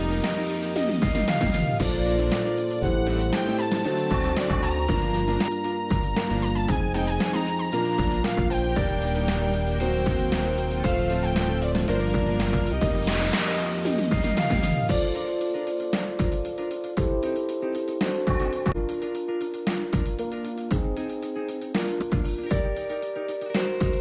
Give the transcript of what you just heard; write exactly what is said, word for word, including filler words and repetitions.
(no speech)